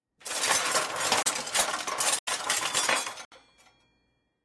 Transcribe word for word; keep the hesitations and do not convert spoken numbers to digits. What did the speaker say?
(no speech)